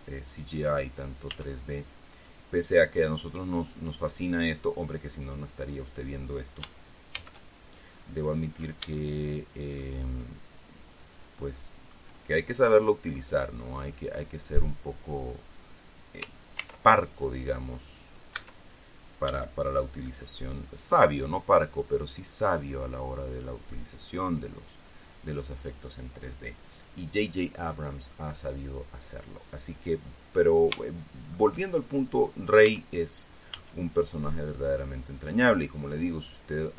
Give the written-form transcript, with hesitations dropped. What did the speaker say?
CGI, tanto 3D. Pese a que a nosotros nos fascina esto, hombre, que si no, no estaría usted viendo esto. Debo admitir que pues que hay que saberlo utilizar, ¿no? Hay que ser un poco parco, digamos, para la utilización. Sabio, no parco, pero sí sabio a la hora de la utilización de los efectos en 3D. Y J.J. Abrams ha sabido hacerlo. Así que, pero volviendo al punto, Rey es un personaje verdaderamente entrañable. Y como le digo, si usted